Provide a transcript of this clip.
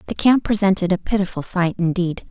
The camp presented a pitiful sight indeed.